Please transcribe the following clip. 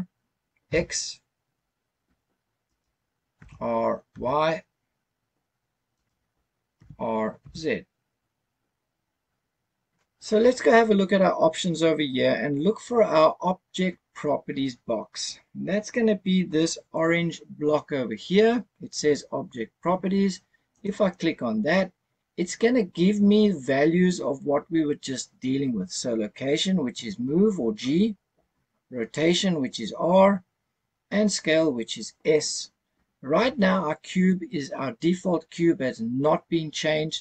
x or y or z. So let's go have a look at our options over here and look for our object properties box. That's going to be this orange block over here. It says object properties. If I click on that, it's going to give me values of what we were just dealing with. So location, which is move or G, rotation, which is R, and scale, which is S. Right now our cube is our default cube, has not been changed.